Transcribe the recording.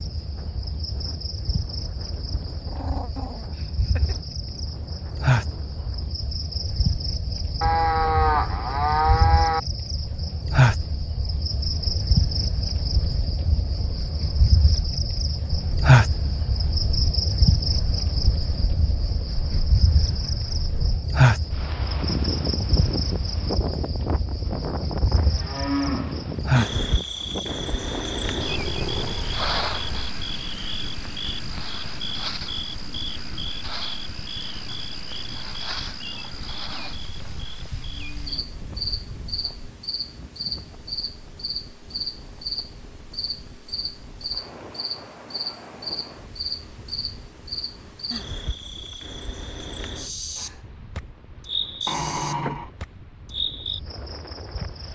(no speech)